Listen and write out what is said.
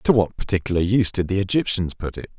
To what particular use did the Egyptians put it?